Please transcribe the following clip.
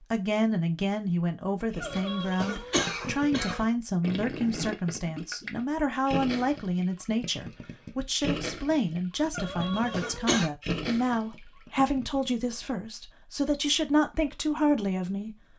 Again and again he went over the same ground, trying to find some lurking circumstance, no matter how unlikely in its nature, which should explain and justify Margaret's conduct. "And now, having told you this first, so that you should not think too hardly of me,